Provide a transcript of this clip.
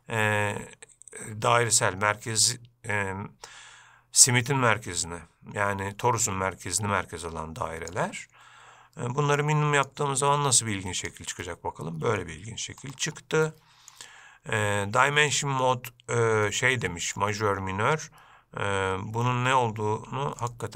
dairesel merkez, Smith'in merkezine, yani torus'un merkezini merkez alan daireler. Bunları minimum yaptığımız zaman nasıl bir ilginç şekil çıkacak bakalım. Böyle bir ilginç şekil çıktı. Dimension mode demiş, majör minör. Bunun ne olduğunu hakikaten